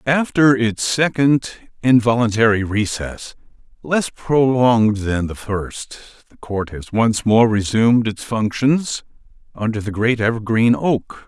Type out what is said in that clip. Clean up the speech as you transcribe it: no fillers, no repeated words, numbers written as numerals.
After its second involuntary recess, less prolonged than the first, the court has once more resumed its functions under the great evergreen oak